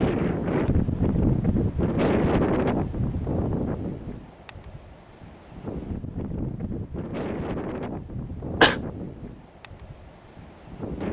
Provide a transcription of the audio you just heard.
(no speech)